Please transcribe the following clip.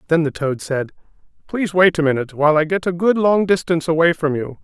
Then the toad said, "Please wait a minute while I get a good long distance away from you.